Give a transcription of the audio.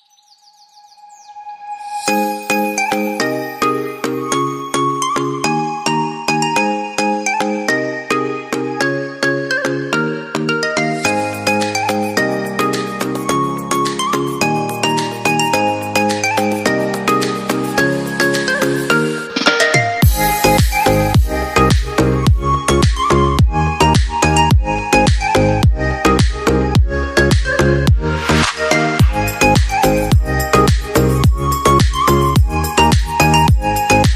(no speech)